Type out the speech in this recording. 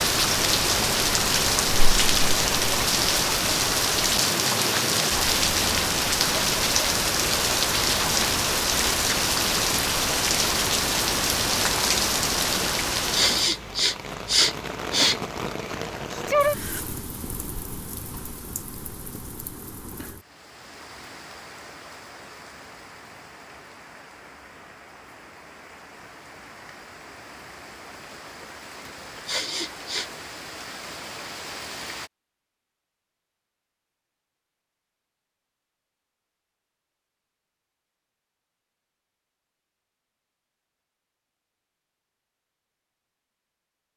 (no speech)